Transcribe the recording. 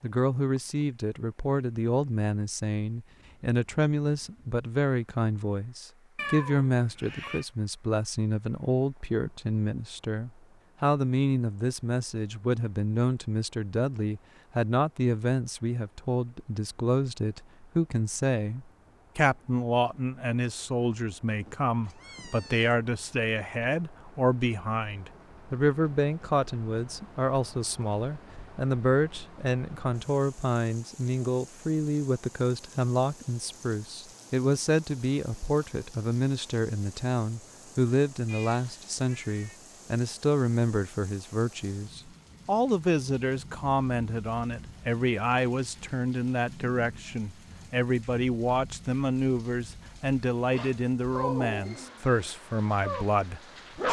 The girl who received it reported the old man as saying, in a tremulous but very kind voice, "Give your master the Christmas blessing of an old Puritan minister." How the meaning of this message would have been known to Mr. Dudley had not the events we have told disclosed it, who can say? Captain Lawton and his soldiers may come, but they are to stay ahead or behind. The riverbank cottonwoods are also smaller, and the birch and contour pines mingle freely with the coast hemlock and spruce. It was said to be a portrait of a minister in the town who lived in the last century and is still remembered for his virtues. All the visitors commented on it. Every eye was turned in that direction. Everybody watched the maneuvers and delighted in the romance. Thirst for my blood.